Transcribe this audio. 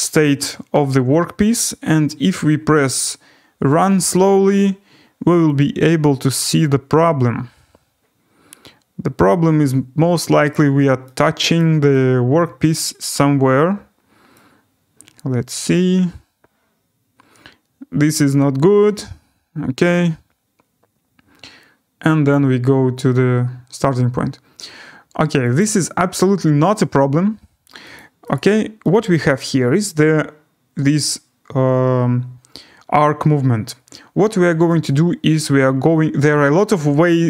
state of the workpiece, and if we press run slowly, we will be able to see the problem. The problem is most likely we are touching the workpiece somewhere. Let's see. This is not good. Okay. And then we go to the starting point. Okay, this is absolutely not a problem. Okay, what we have here is this arc movement. What we are going to do is there are a lot of